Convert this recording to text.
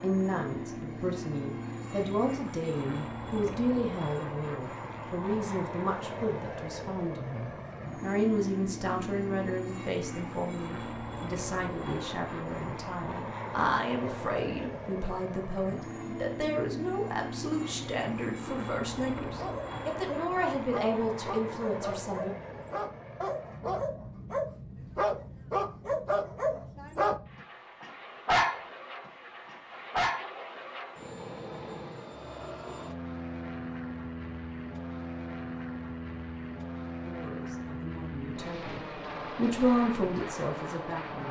in land of Brittany there dwelt a dame who was dearly held of war, for reason of the much good that was found in her. Noreen was even stouter and redder in the face than formerly, and decidedly shabbier in attire. "I am afraid," replied the poet, "that there is no absolute standard for verse makers." Yet that Nora had been able to influence her son. Which will unfold itself as a background